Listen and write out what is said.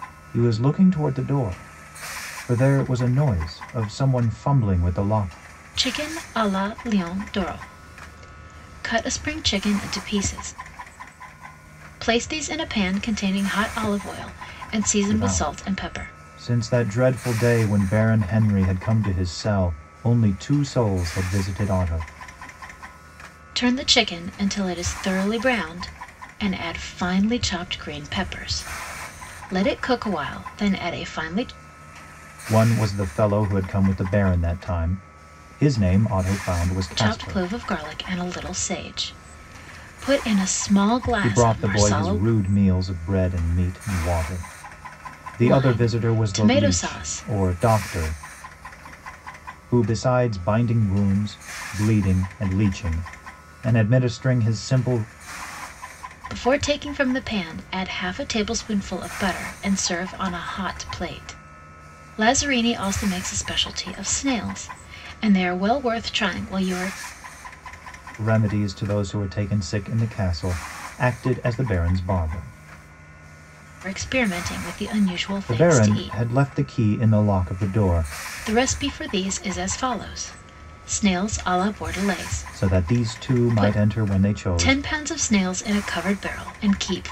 He was looking toward the door, for there was a noise of someone fumbling with the lock. Chicken a la Leon d'Oro. Cut a spring chicken into pieces. Place these in a pan containing hot olive oil and season with salt and pepper. Since that dreadful day when Baron Henry had come to his cell, only 2 souls had visited Otto. Turn the chicken until it is thoroughly browned and add finely chopped green peppers. Let it cook a while, then add a finely... One was the fellow who had come with the Baron that time. His name, Otto found, was Casper. Chopped clove of garlic and a little sage. Put in a small glass of Marsala. He brought the boy his rude meals of bread and meat and water. The other visitor was the tomato sauce, or doctor, who besides binding wounds, bleeding, and leeching, and administering his simple... Before taking from the pan, add half a tablespoonful of butter and serve on a hot plate. Lazzarini also makes a specialty of snails, and they are well worth trying while you are... Remedies to those who were taken sick in the castle acted as the Baron's barber. Experimenting with the unusual things to eat. The Baron had left the key in the lock of the door. The recipe for these is as follows. Snails a la Bordelaise. So that these 2 might enter when they chose. 10 pounds of snails in a covered barrel and keep